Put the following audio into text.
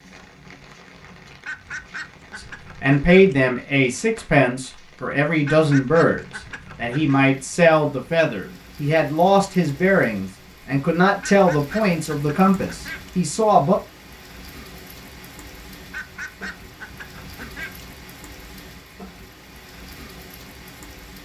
and paid them a 6 for every dozen birds, that he might sell the feathers. He had lost his bearings, and could not tell the points of the compass. He saw